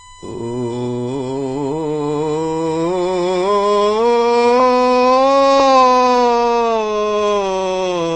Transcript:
(no speech)